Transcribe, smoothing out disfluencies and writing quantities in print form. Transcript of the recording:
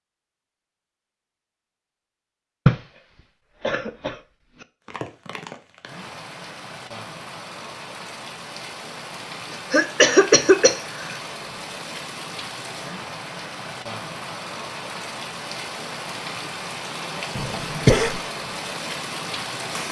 (no speech)